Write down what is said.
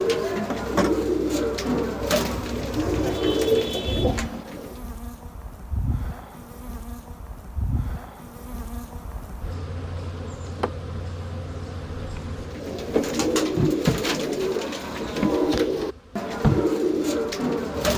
(no speech)